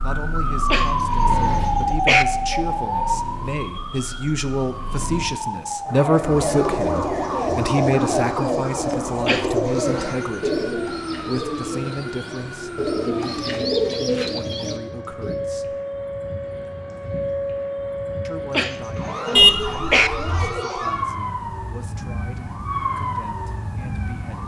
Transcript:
Not only his constancy, but even his cheerfulness, nay, his usual facetiousness, never forsook him, and he made a sacrifice of his life to his integrity, with the same indifference that he maintained to any ordinary occurrence. Was tried, condemned, and beheaded.